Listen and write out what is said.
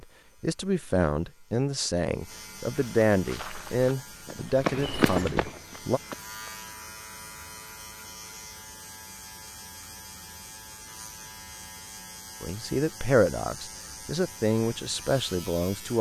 is to be found in the saying of the dandy in the decadent comedy. We see that paradox is a thing which especially belongs to